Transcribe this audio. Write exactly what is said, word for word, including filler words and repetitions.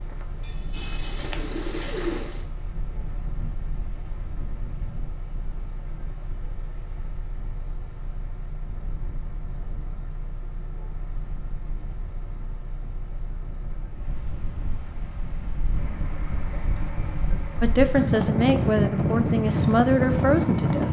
What difference does it make whether the poor thing is smothered or frozen to death?